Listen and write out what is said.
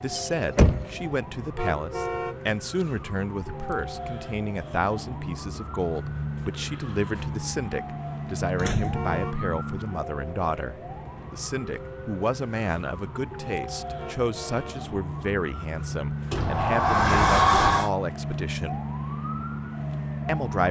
This said, she went to the palace, and soon returned with a purse containing 1,000 pieces of gold, which she delivered to the syndic, desiring him to buy apparel for the mother and daughter. The syndic, who was a man of a good taste, chose such as were very handsome, and had them made up with all expedition. Amaldrae